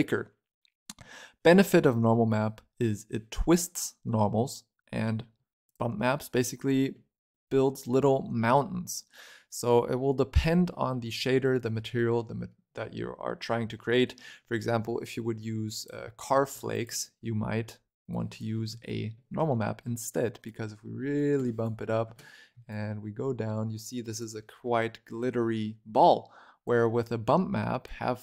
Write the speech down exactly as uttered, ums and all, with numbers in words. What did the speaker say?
thicker. Benefit of normal map is it twists normals, and bump maps basically builds little mountains. So it will depend on the shader, the material the, that you are trying to create. For example, if you would use uh, car flakes, you might want to use a normal map instead, because if we really bump it up and we go down, you see this is a quite glittery ball, where with a bump map, have